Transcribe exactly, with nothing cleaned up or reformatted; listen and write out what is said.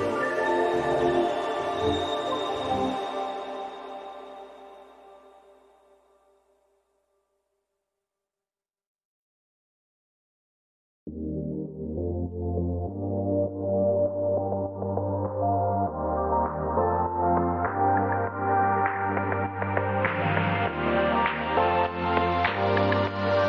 (no speech)